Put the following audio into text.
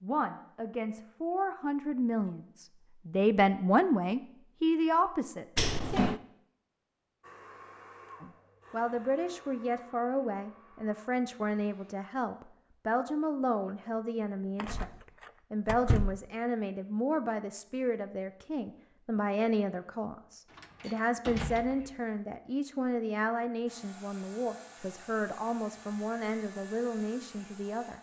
1 against 400 millions. They bent one way, he the opposite. While the British were yet far away, and the French were unable to help, Belgium alone held the enemy in check, and Belgium was animated more by the spirit of their king than by any other cause. It has been said in turn that each one of the allied nations won the war, was heard almost from one end of the little nation to the other.